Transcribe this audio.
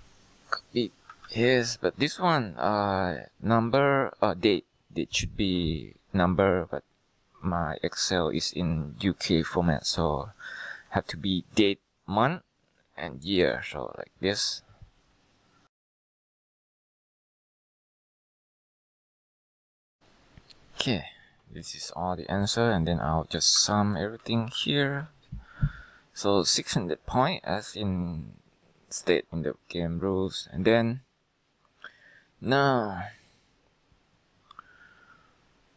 it is, but this one number date should be number, but my Excel is in UK format, so have to be date, month and year, so like this. Okay, this is all the answer, and then I'll just sum everything here. So 600 points as in state in the game rules, and then now